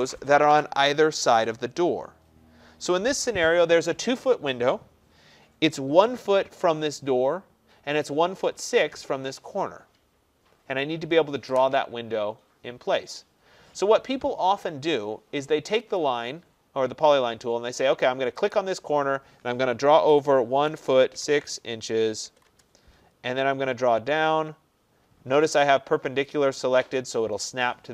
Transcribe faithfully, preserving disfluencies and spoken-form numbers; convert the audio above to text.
that are on either side of the door. So in this scenario, there's a two-foot window. It's one foot from this door, and it's one foot six from this corner. And I need to be able to draw that window in place. So what people often do is they take the line, or the polyline tool, and they say, okay, I'm going to click on this corner, and I'm going to draw over one foot six inches, and then I'm going to draw down. Notice I have perpendicular selected, so it'll snap to